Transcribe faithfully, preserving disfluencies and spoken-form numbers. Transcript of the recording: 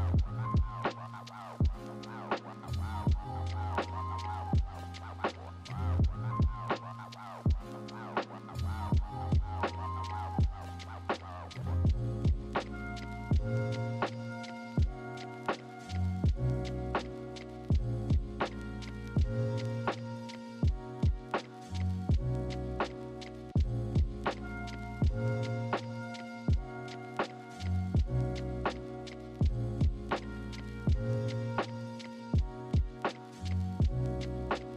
(no speech)